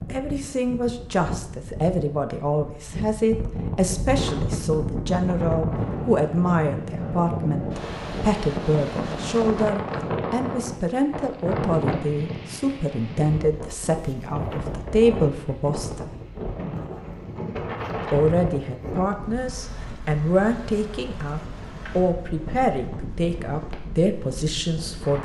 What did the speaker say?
Everything was justice, everybody always has it, especially so the general, who admired the apartment, patted Berg on the shoulder, and with parental authority superintended the setting out of the table for Boston. Already had partners and were taking up or preparing to take up their positions for